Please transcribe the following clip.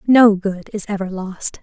No good is ever lost.